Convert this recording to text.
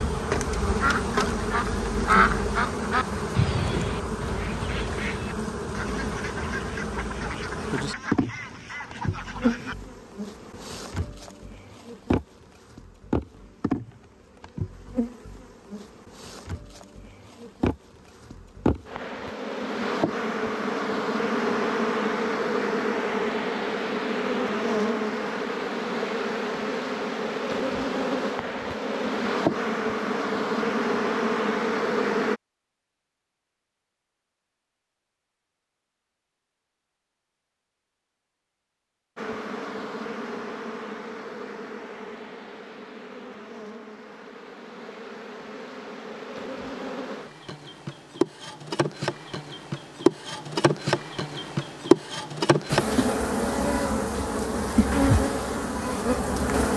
(no speech)